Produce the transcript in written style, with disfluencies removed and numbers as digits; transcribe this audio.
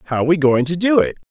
How are we going to do it?